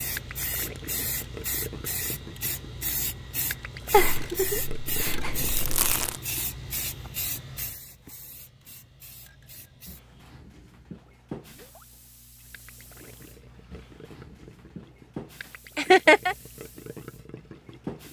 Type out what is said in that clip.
(no speech)